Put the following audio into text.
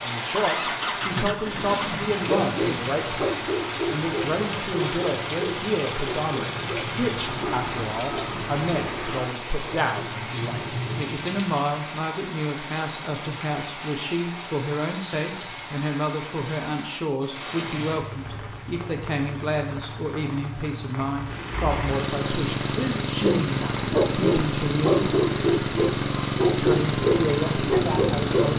In the short, she's helping stop the blood in the right place, and is ready to endure a great deal of the dominance, which, after all, a man could always put down in life. It was in a mile Margaret knew of house after house where she, for her own sake, and her mother for her Aunt Shaw's, would be welcomed, if they came in gladness or even in peace of mind. Throckmorton twitched his chin. He continued, turning to Celia, who sat at his elbow.